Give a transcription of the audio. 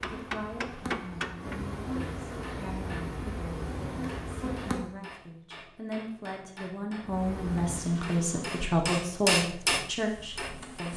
And then fled to the one home and resting place of the troubled soul, the church.